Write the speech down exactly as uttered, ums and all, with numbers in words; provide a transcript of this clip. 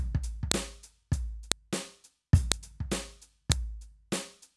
(no speech)